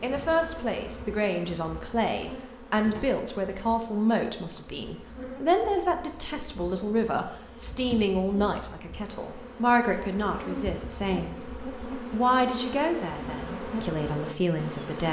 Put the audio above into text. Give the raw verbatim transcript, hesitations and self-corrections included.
In the first place, the Grange is on clay, and built where the castle moat must have been. Then there's that detestable little river, steaming all night like a kettle." Margaret could not resist saying, "Why did you go there, then? Calculate on the feelings of the dead."